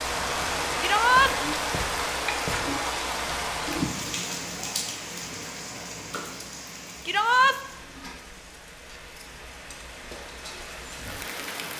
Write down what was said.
Get off!